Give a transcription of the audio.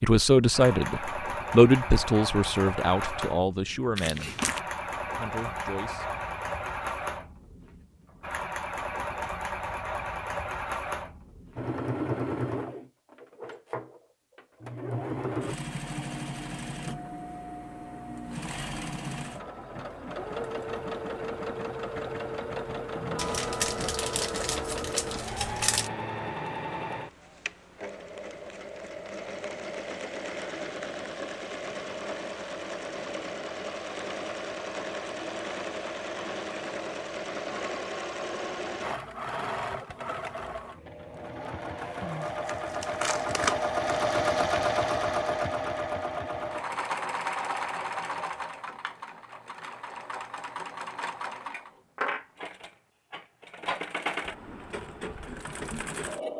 It was so decided. Loaded pistols were served out to all the sure men. Hunter, Joyce.